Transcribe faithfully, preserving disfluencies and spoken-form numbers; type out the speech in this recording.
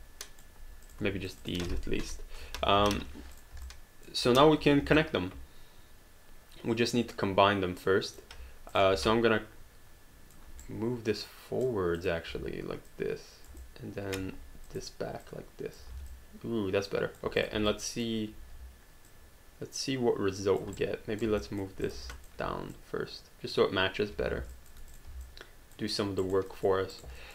maybe just these at least. Um, so now we can connect them. We just need to combine them first. Uh, so I'm gonna move this forwards actually like this, and then this back like this. Ooh, that's better. Okay, and let's see let's see what result we get. Maybe let's move this down first, just so it matches better. Do some of the work for us.